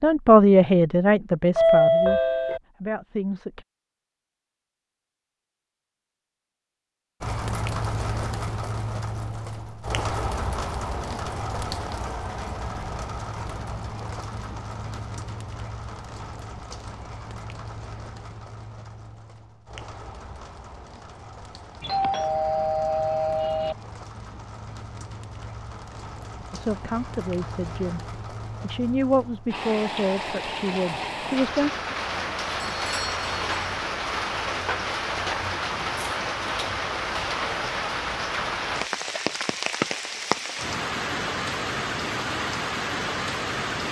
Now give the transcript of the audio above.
Don't bother your head, it ain't the best part of you, about things that so comfortably, said Jim. And she knew what was before her, but she would. She was going.